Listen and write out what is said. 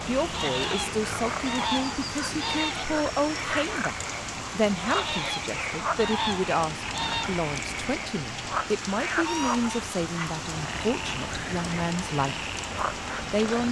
Your boy is still sulky with me because he killed poor old Caneback. Then Hampton suggested that if he would ask Lawrence Twentyman, it might be the means of saving that unfortunate young man's life. They were